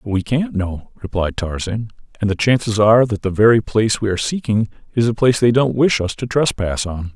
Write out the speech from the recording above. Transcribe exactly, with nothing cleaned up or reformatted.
"We can't know," replied Tarzan, "and the chances are that the very place we are seeking is a place they don't wish us to trespass on."